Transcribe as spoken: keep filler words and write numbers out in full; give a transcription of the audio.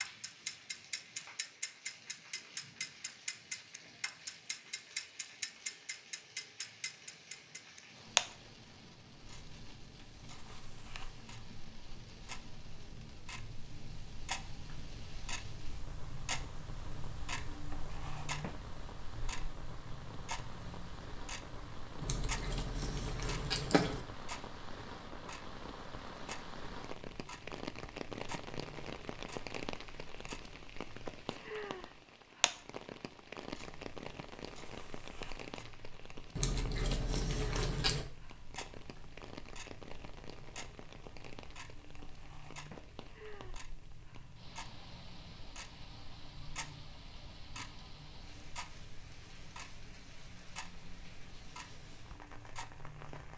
(no speech)